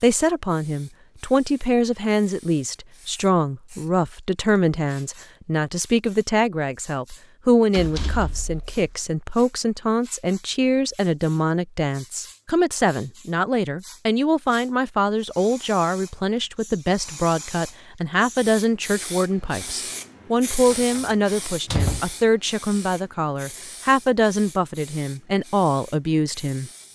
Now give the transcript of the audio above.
They set upon him 20 pairs of hands at least, strong, rough, determined hands, not to speak of the tagrag's help, who went in with cuffs and kicks and pokes and taunts and cheers and a demonic dance. Come at 7, not later, and you will find my father's old jar replenished with the best broadcut and 6 churchwarden pipes. One pulled him, another pushed him, a third shook him by the collar, 6 buffeted him, and all abused him.